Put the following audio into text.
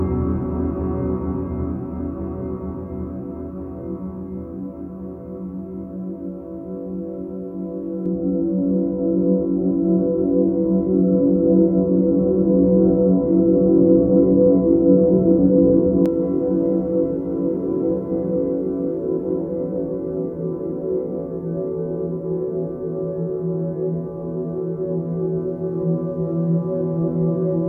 (no speech)